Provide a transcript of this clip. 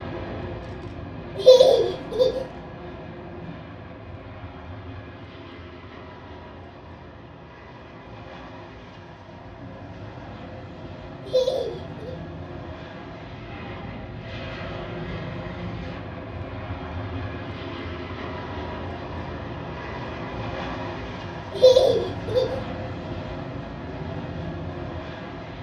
(no speech)